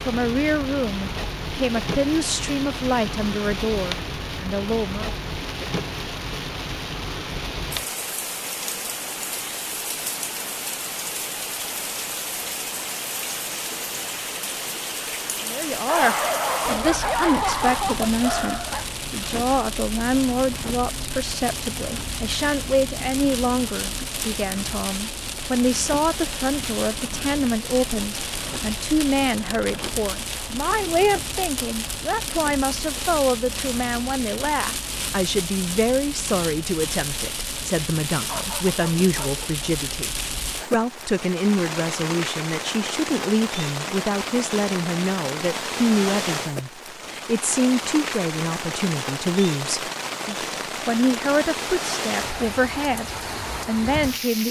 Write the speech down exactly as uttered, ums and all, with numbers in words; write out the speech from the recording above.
From a rear room came a thin stream of light under a door, and a low murmur. There you are. At this unexpected announcement, the jaw of the landlord dropped perceptibly. "I shan't wait any longer," began Tom, when they saw the front door of the tenement opened, and two men hurried forth. "My way of thinking, that's why I must have followed the two men when they left." "I should be very sorry to attempt it," said the Madame, with unusual frigidity. Ralph took an inward resolution that she shouldn't leave him without his letting her know that he knew everything. It seemed too great an opportunity to lose. When he heard a footstep overhead, and then came the